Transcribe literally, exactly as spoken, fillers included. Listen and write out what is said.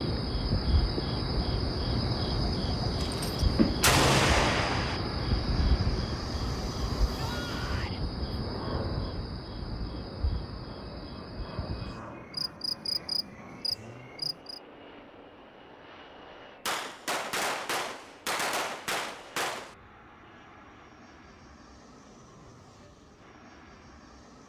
(no speech)